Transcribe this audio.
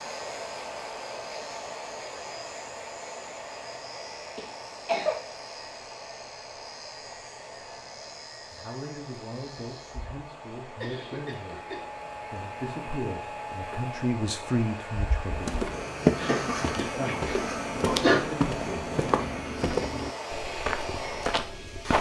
How later the wild goats that henceforth held Fairhill had disappeared, and the country was freed from the trouble.